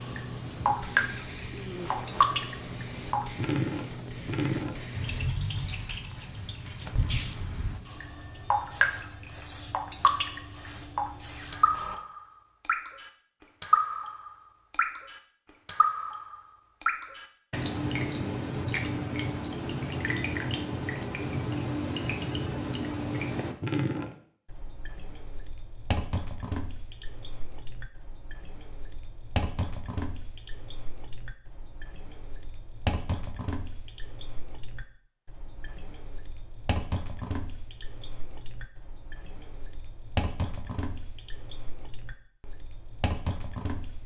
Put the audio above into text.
(no speech)